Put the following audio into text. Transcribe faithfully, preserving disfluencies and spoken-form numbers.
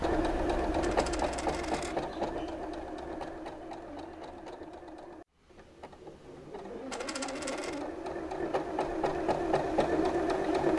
(no speech)